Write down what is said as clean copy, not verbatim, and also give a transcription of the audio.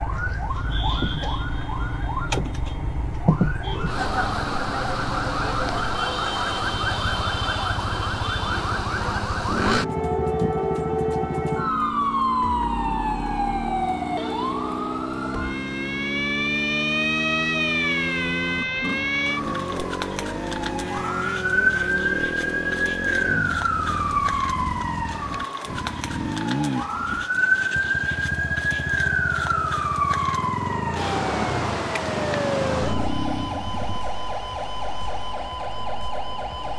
(no speech)